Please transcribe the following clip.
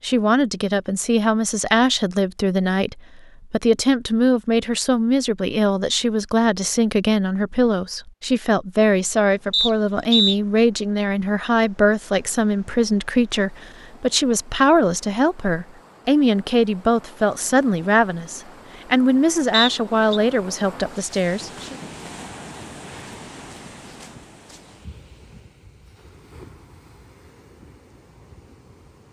She wanted to get up and see how Mrs. Ashe had lived through the night, but the attempt to move made her so miserably ill that she was glad to sink again on her pillows. She felt very sorry for poor little Amy, raging there in her high berth like some imprisoned creature, but she was powerless to help her. Amy and Katy both felt suddenly ravenous, and when Mrs. Ashe a while later was helped up the stairs,